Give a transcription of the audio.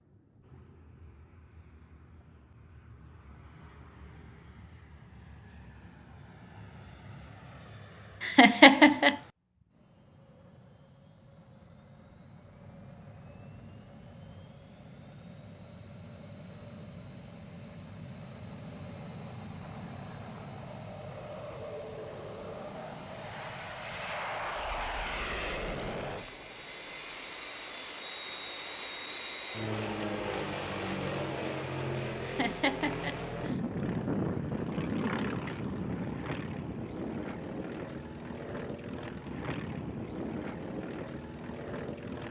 (no speech)